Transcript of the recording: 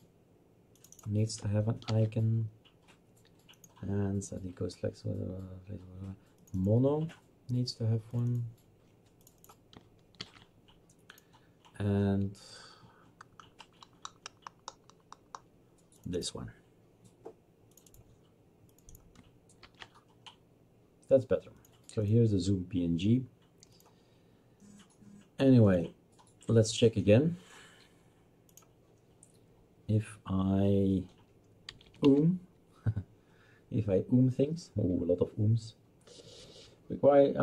needs to have an icon, and it goes like so. Mono needs to have one, and this one. That's better. So here's the zoom PNG. Anyway, let's check again. If I if I things, a lot of ooms.